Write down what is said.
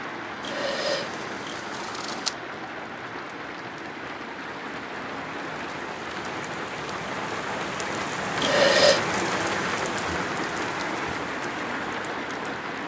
(no speech)